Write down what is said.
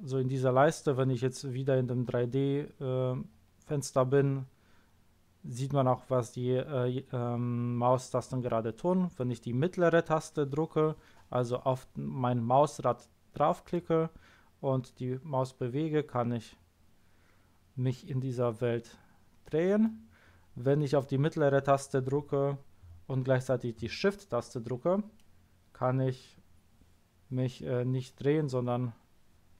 so in dieser Leiste, wenn ich jetzt wieder in dem 3D-Fenster bin, sieht man auch, was die Maustasten gerade tun. Wenn ich die mittlere Taste drücke, also auf mein Mausrad draufklicke und die Maus bewege, kann ich mich in dieser Welt drehen. Wenn ich auf die mittlere Taste drücke und gleichzeitig die Shift-Taste drücke, kann ich mich nicht drehen, sondern